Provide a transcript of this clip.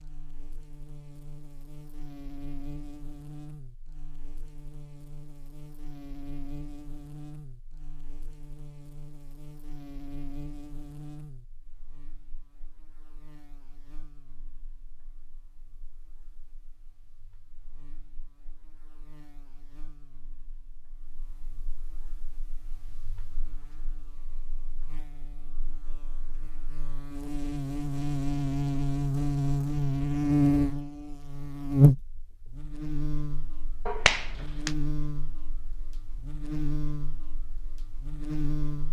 (no speech)